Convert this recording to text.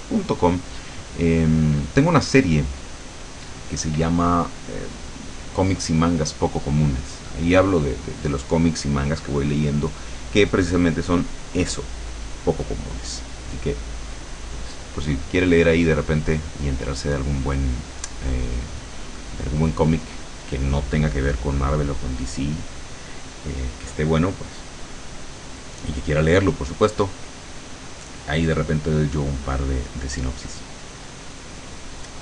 tengo una serie que se llama Cómics y Mangas Poco Comunes. Ahí hablo de los cómics y mangas que voy leyendo, que precisamente son eso, poco comunes. Así que, por si quiere leer ahí de repente y enterarse de algún buen cómic que no tenga que ver con Marvel o con DC, que esté bueno, pues, y que quiera leerlo, por supuesto, ahí de repente doy yo un par de sinopsis.